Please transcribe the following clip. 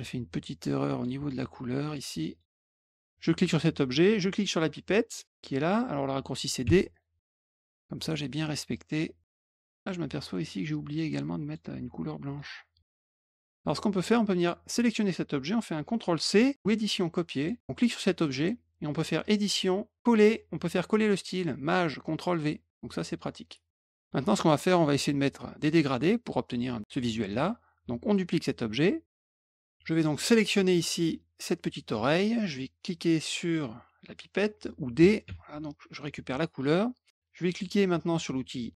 J'ai fait une petite erreur au niveau de la couleur ici. Je clique sur cet objet, je clique sur la pipette qui est là. Alors le raccourci c'est D. Comme ça j'ai bien respecté. Là je m'aperçois ici que j'ai oublié également de mettre une couleur blanche. Alors ce qu'on peut faire, on peut venir sélectionner cet objet, on fait un CTRL-C ou édition copier. On clique sur cet objet et on peut faire édition, coller. On peut faire coller le style, Maj, CTRL-V. Donc ça c'est pratique. Maintenant ce qu'on va faire, on va essayer de mettre des dégradés pour obtenir ce visuel là. Donc on duplique cet objet. Je vais donc sélectionner ici cette petite oreille, je vais cliquer sur la pipette ou D, voilà, donc je récupère la couleur. Je vais cliquer maintenant sur l'outil